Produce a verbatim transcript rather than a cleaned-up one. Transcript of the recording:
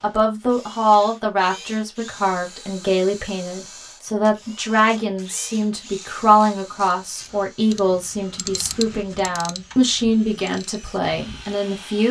Above the hall, the rafters were carved and gaily painted, so that dragons seemed to be crawling across or eagles seemed to be swooping down. The machine began to play, and in a few